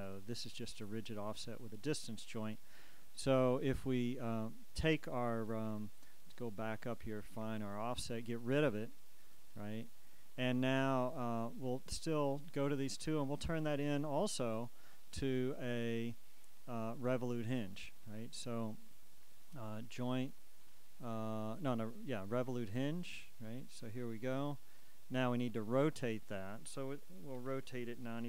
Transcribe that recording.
this is just a rigid offset with a distance joint. So if we take our, let's go back up here, find our offset, get rid of it, right? And now we'll still go to these two, and we'll turn that in also to a revolute hinge, right? So joint, revolute hinge, right? So here we go. Now we need to rotate that. So we'll rotate it 90